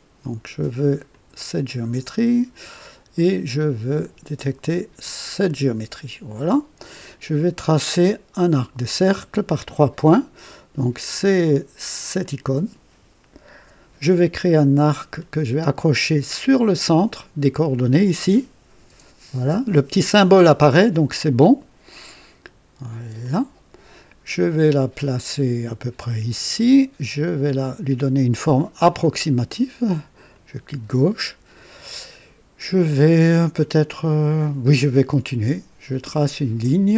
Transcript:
Donc je veux cette géométrie et je veux détecter cette géométrie. Voilà. Je vais tracer un arc de cercle par 3 points. Donc c'est cette icône. Je vais créer un arc que je vais accrocher sur le centre des coordonnées ici. Voilà, le petit symbole apparaît, donc c'est bon. Voilà. Je vais la placer à peu près ici. Je vais lui donner une forme approximative. Je clique gauche. Je vais peut-être... oui, je vais continuer. Je trace une ligne.